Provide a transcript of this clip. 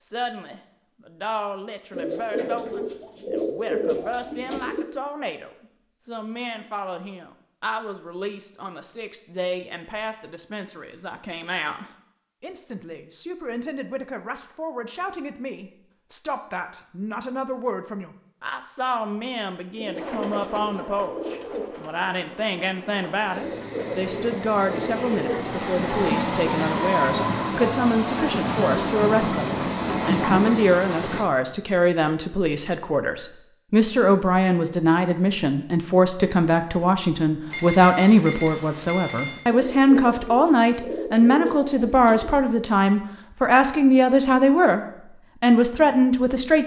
Suddenly, the door literally burst open, and Whitaker burst in like a tornado. Some men followed him. I was released on the 6th day and passed the dispensary as I came out. Instantly, Superintendent Whitaker rushed forward, shouting at me, "Stop that! Not another word from you!" I saw men begin to come up on the porch, but I didn't think anything about it. They stood guard several minutes before the police, taken unawares, could summon sufficient force to arrest them and commandeer enough cars to carry them to police headquarters. Mr. O'Brien was denied admission and forced to come back to Washington without any report whatsoever. I was handcuffed all night and manacled to the bars part of the time for asking the others how they were, and was threatened with a straight